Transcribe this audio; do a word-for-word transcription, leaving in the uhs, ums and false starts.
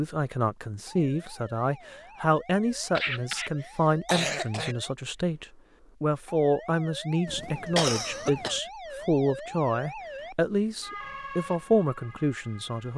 I cannot conceive, said I, how any Satanist can find entrance into such a state. Wherefore I must needs acknowledge it's full of joy, at least if our former conclusions are to hold.